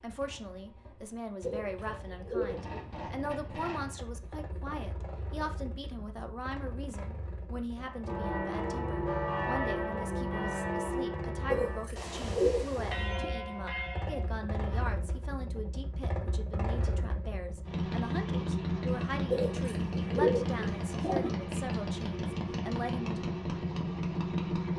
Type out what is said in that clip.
Unfortunately, this man was very rough and unkind, and though the poor monster was quite quiet, he often beat him without rhyme or reason when he happened to be in a bad temper. One day, when his keeper was asleep, a tiger broke its chain and flew at him to eat him up. He had gone many yards. He fell into a deep pit which had been made to trap bears, and the hunters, who were hiding in a tree, leapt down and secured him with several chains and led him into